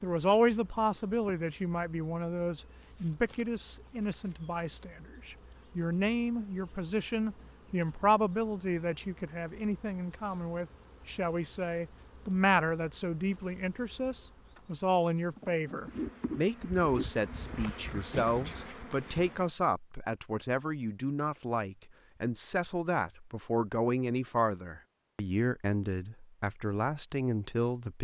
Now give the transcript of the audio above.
There was always the possibility that you might be one of those ubiquitous innocent bystanders. Your name, your position, the improbability that you could have anything in common with, shall we say, the matter that so deeply interests us, was all in your favor. Make no set speech yourselves, but take us up at whatever you do not like, and settle that before going any farther. The year ended, after lasting until the